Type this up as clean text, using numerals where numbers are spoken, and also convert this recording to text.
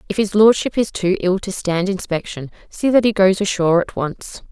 If his lordship is too ill to stand inspection, see that he goes ashore at once.